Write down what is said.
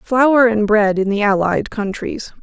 flour and bread in the Allied countries.